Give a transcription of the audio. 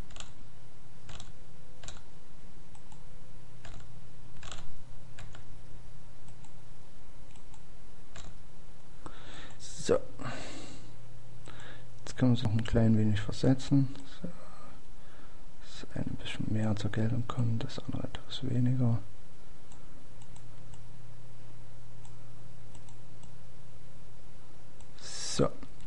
So. Jetzt können wir es noch ein klein wenig versetzen. So. Das eine ein bisschen mehr zur Geltung kommt, das andere etwas weniger. So.